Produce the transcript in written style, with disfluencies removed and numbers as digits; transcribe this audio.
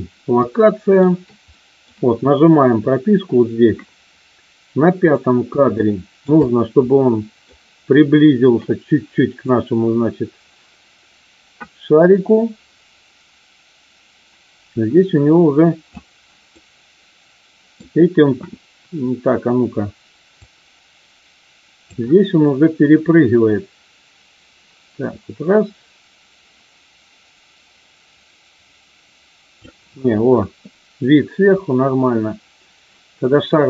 локация. Вот, нажимаем прописку вот здесь. На 5-м кадре нужно, чтобы он приблизился чуть-чуть к нашему, значит, шарику. Здесь у него уже, видите, он, так, а ну-ка, здесь он уже перепрыгивает. Так, вот раз. Не, вот, вид сверху нормально. Когда шар